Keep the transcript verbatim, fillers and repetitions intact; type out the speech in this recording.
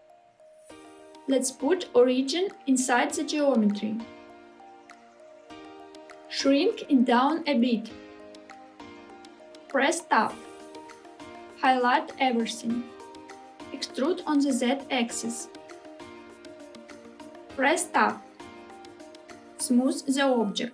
Let's put origin inside the geometry. Shrink it down a bit. Press Tab. Highlight everything. Extrude on the Z-axis. Press Tab. Smooth the object.